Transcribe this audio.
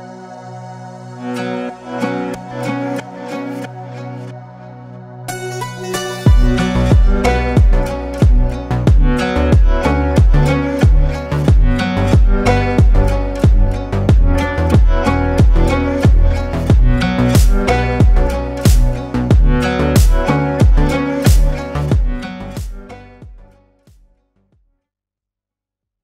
(no speech)